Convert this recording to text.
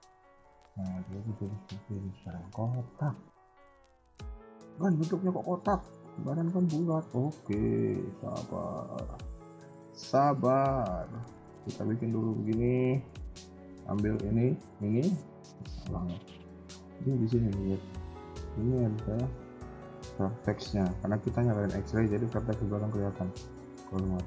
Nah, dia bikin sekarang kotak. Kan bentuknya kok kotak, badan kan bulat. Oke, sabar. Kita bikin dulu begini. Ambil ini salah. Ini di sini lihat. Ini ada vertexnya, karena kita nyalain X-ray jadi vertex di belakang kelihatan. Kalau